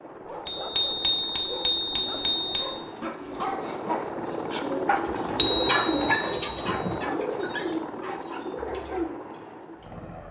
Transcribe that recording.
(no speech)